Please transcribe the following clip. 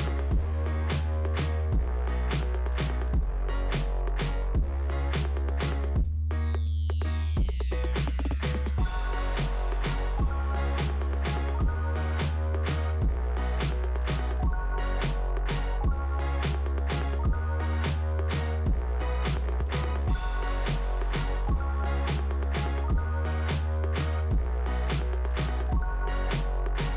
(no speech)